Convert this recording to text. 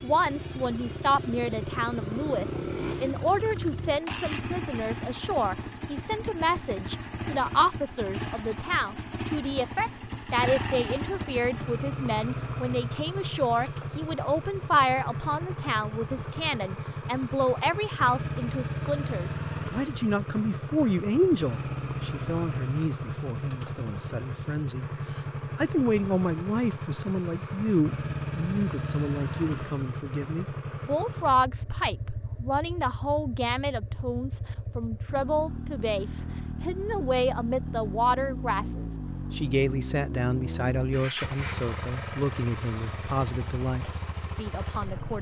Once, when he stopped near the town of Lewis, in order to send some prisoners ashore, he sent a message to the officers of the town to the effect that if they interfered with his men when they came ashore, he would open fire upon the town with his cannon and blow every house into splinters. "Why did you not come before, you angel?" She fell on her knees before him as though in a sudden frenzy. "I've been waiting all my life for someone like you. I knew that someone like you would come and forgive me." Bullfrog's pipe, running the whole gamut of tones from treble to bass, hidden away amid the water grasses. She gaily sat down beside Alyosha on the sofa, looking at him with positive delight. Feet upon the